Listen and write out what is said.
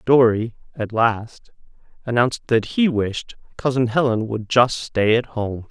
Dory, at last, announced that he wished Cousin Helen would just stay at home.